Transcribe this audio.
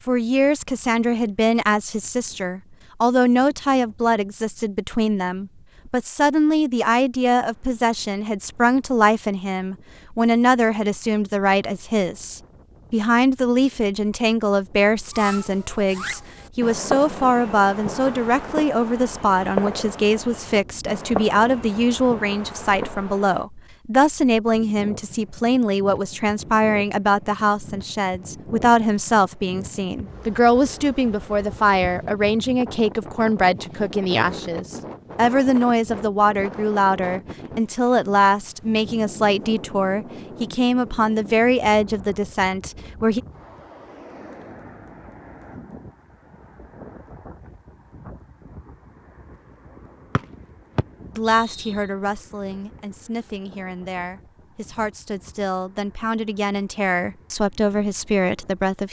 For years Cassandra had been as his sister, although no tie of blood existed between them. But suddenly the idea of possession had sprung to life in him when another had assumed the right as his. Behind the leafage and tangle of bare stems and twigs, he was so far above and so directly over the spot on which his gaze was fixed as to be out of the usual range of sight from below, thus enabling him to see plainly what was transpiring about the house and sheds, without himself being seen. The girl was stooping before the fire, arranging a cake of cornbread to cook in the ashes. Ever the noise of the water grew louder, until at last, making a slight detour, he came upon the very edge of the descent, where he At last he heard a rustling and sniffing here and there. His heart stood still, then pounded again in terror. Swept over his spirit the breath of